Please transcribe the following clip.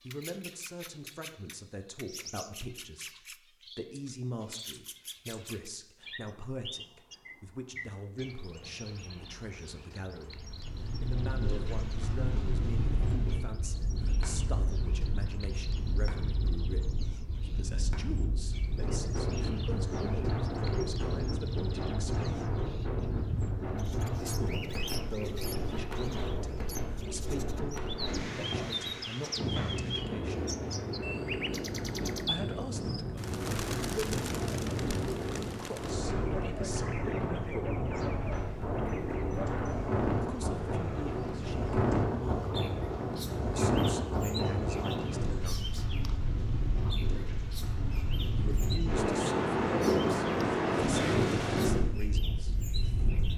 He remembered certain fragments of their talk about the pictures, the easy mastery, now brisk, now poetic, with which Dalrymple had shown him the treasures of the gallery, in the manner of one whose learning was merely the food of fancy, the stuff in which imagination and reverie grew rich. He possessed jewels, laces, fingers, rings of various kinds that wanted explaining. This book, though of English content, was faithful, affectionate, and not without education. I had asked them to go across the Sunday before. Of course, a few years she came remarkable, source of many anxieties to the nuns. He refused to suffer for reasons.